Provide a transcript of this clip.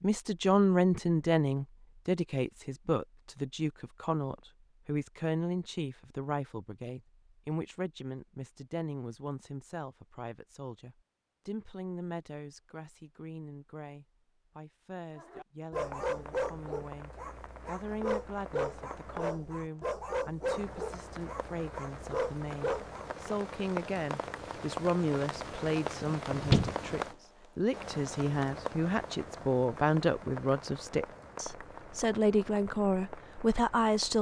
Mr. John Renton Denning dedicates his book to the Duke of Connaught, who is Colonel-in-Chief of the Rifle Brigade, in which regiment Mr. Denning was once himself a private soldier. Dimpling the meadows, grassy green and grey, by firs that yellow all the common way, gathering the gladness of the common broom, and too persistent fragrance of the May. Sulking again, this Romulus played some fantastic tricks. Lictors he had, who hatchets bore, bound up with rods of sticks, said Lady Glencora, with her eyes still